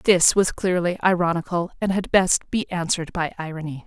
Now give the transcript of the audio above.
This was clearly ironical and had best be answered by irony.